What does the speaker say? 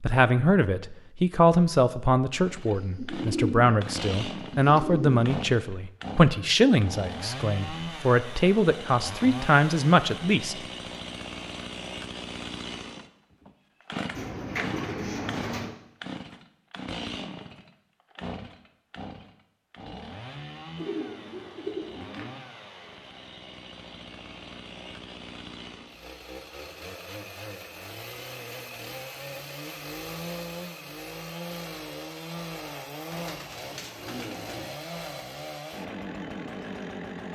but having heard of it, he called himself upon the churchwarden, Mr. Brownrigg still, and offered the money cheerfully. 20 shillings, I exclaimed, for a table that cost 3 times as much at least.